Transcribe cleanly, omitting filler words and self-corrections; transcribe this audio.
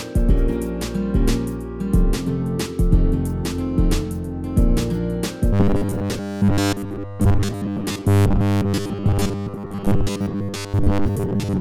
(no speech)